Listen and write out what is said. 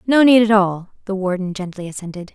No need at all, the warden gently assented.